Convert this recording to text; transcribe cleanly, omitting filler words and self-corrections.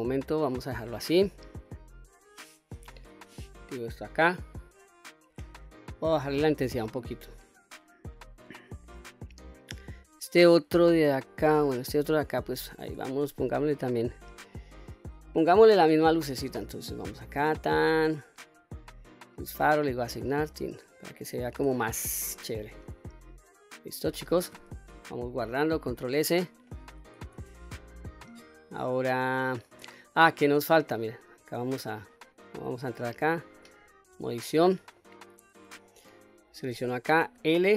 momento vamos a dejarlo así. Digo esto acá. Voy a bajarle la intensidad un poquito. Este otro de acá, bueno, este otro de acá, pues ahí vamos, pongámosle también. Pongámosle la misma lucecita. Entonces vamos acá, tan. Luz faro, le digo asignar, para que se vea como más chévere. Listo, chicos. Vamos guardando, control S. Ahora, ¿qué nos falta? Mira, acá vamos a entrar acá, edición, selecciono acá L,